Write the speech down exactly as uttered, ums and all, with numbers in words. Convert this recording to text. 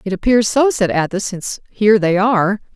It appears so, said Athos, since here they are.